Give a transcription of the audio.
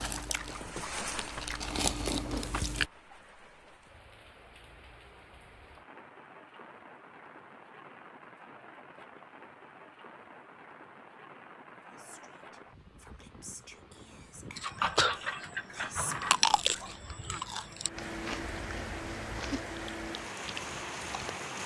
(no speech)